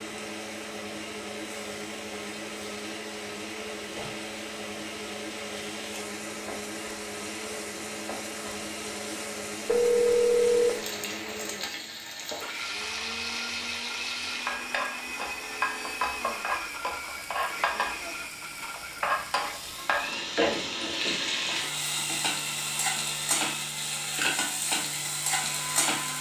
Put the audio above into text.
(no speech)